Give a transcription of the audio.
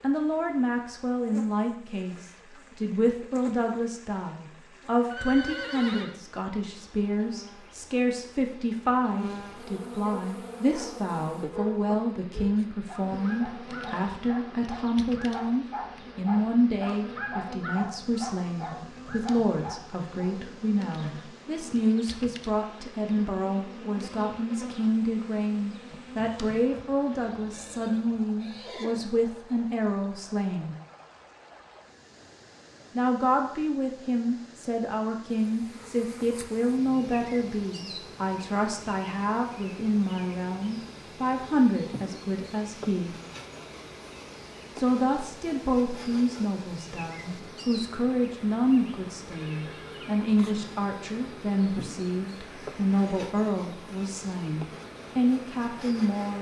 And the Lord Maxwell in like case did with Earl Douglas die. Of 200 Scottish spears, scarce 55 did fly. This vow full well the king performed, after at Humbledown, in one day 50 knights were slain, with lords of great renown. This news was brought to Edinburgh, where Scotland's king did reign, that brave Earl Douglas suddenly was with an arrow slain. Now God be with him, said our king, sith it will no better be. I trust I have within my realm 500 as good as he. So thus did both these nobles die, whose courage none could stain. An English archer then perceived the noble earl was slain. Any captain more